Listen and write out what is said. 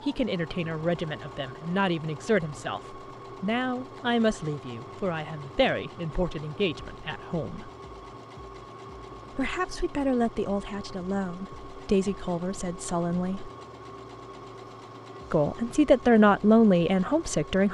he can entertain a regiment of them and not even exert himself. Now I must leave you, for I have a very important engagement at home." "Perhaps we'd better let the old hatchet alone," Daisy Culver said sullenly. "Go and see that they're not lonely and homesick during